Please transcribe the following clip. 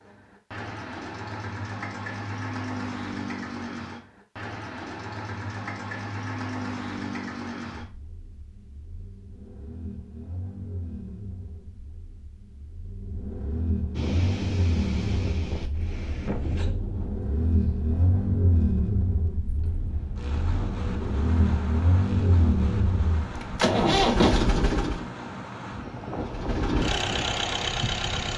(no speech)